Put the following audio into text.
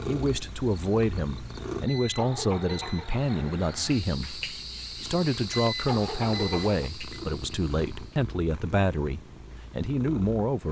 He wished to avoid him, and he wished also that his companion would not see him. He started to draw Colonel Talbot away, but it was too late, intently at the battery, and he knew, moreover,